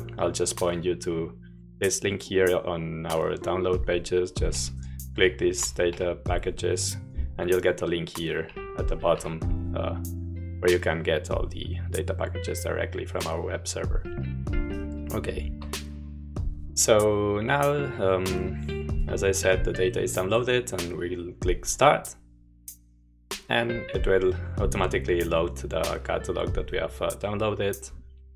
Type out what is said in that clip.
I'll just point you to this link here on our download pages. Just click these data packages and you'll get a link here at the bottom where you can get all the data packages directly from our web server. Okay, so now as I said, the data is downloaded, and we'll click start, and it will automatically load the catalog that we have downloaded.